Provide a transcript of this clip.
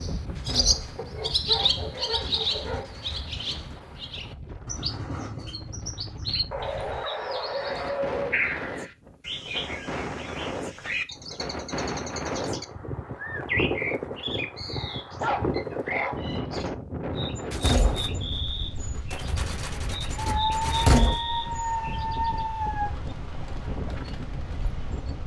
(no speech)